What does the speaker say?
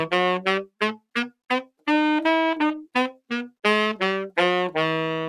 (no speech)